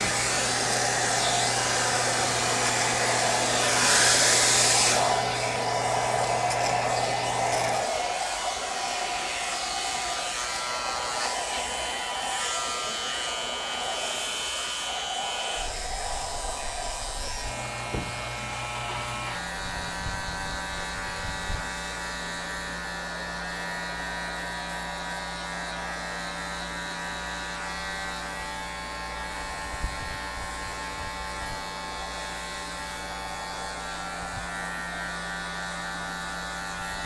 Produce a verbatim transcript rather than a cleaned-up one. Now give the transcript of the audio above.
(no speech)